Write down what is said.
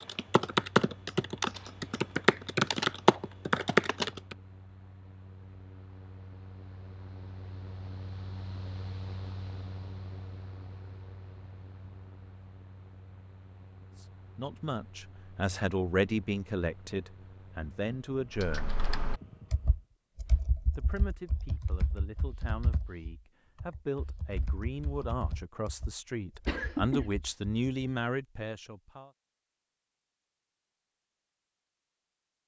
Not much, as had already been collected, and then to adjourn. The primitive people of the little town of Brieg have built a greenwood arch across the street, under which the newly married pair shall pass.